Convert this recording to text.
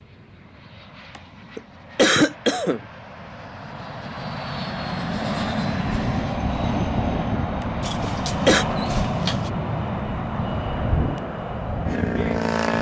(no speech)